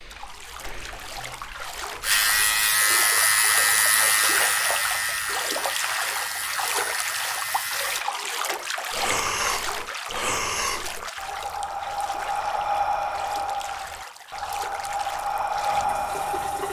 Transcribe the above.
(no speech)